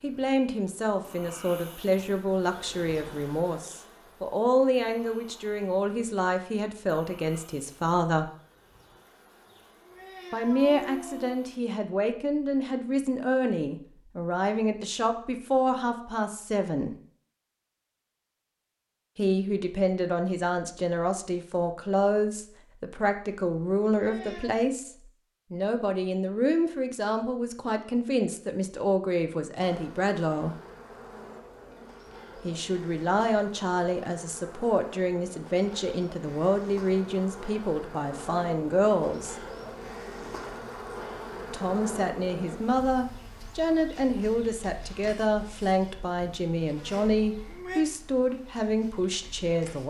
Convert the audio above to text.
He blamed himself in a sort of pleasurable luxury of remorse for all the anger which during all his life he had felt against his father. By mere accident he had wakened and had risen early, arriving at the shop before 7:30. He who depended on his aunt's generosity for clothes, the practical ruler of the place. Nobody in the room, for example, was quite convinced that Mr. Orgreave was anti-Bradlaugh. He should rely on Charlie as a support during this adventure into the worldly regions peopled by fine girls. Tom sat near his mother. Janet and Hilda sat together, flanked by Jimmy and Johnny, who stood having pushed chairs away.